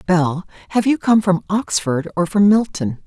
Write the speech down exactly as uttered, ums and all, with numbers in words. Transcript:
Belle, have you come from Oxford or from Milton?